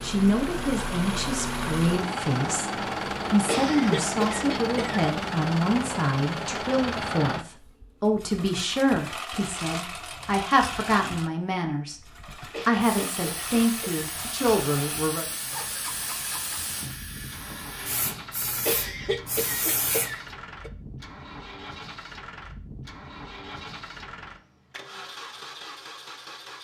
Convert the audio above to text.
She noted his anxious, grave face, and setting her saucy little head on one side, trilled forth. "Oh, to be sure," he said. "I have forgotten my manners. I haven't said thank you." Children were...